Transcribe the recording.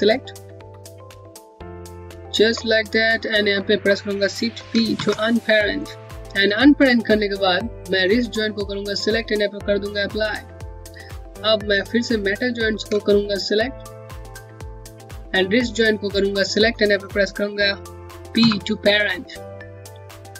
select just like that and यहाँ पे press करूँगा Shift P to unparent and unparent करने के बाद मैं wrist joint को करूँगा select and यहाँ पे कर दूँगा apply। अब मैं फिर से metal joints को करूँगा select and wrist joint को करूँगा select and यहाँ पे प्रेस करूँगा P to parent